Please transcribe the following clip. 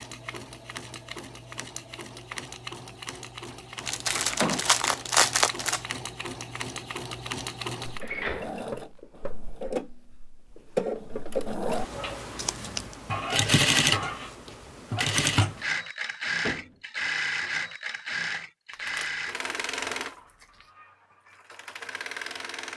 (no speech)